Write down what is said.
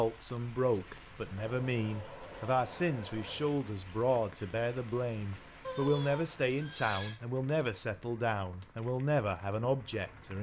some broke, but never mean, of our sins we've shoulders broad to bear the blame, but we'll never stay in town, and we'll never settle down, and we'll never have an object to